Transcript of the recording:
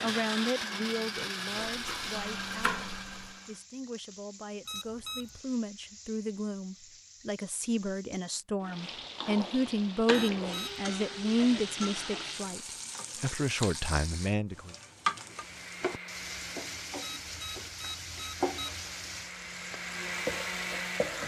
Around it wheeled a large white owl, distinguishable by its ghostly plumage through the gloom, like a seabird in a storm, and hooting bodingly as it winged its mystic flight. After a short time, the man declared,